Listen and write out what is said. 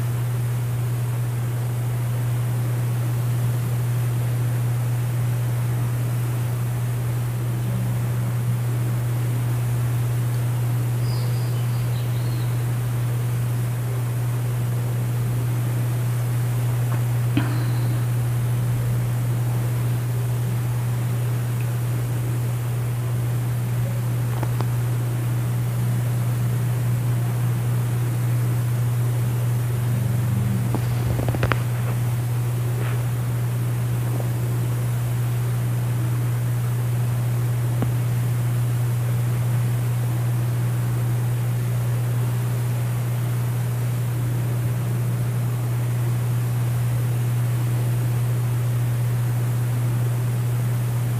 (no speech)